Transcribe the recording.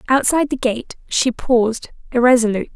Outside the gate, she paused, irresolute.